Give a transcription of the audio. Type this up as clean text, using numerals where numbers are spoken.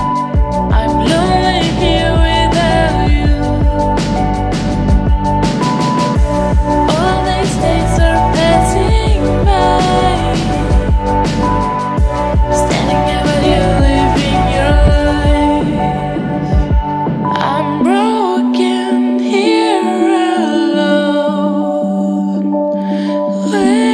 (no speech)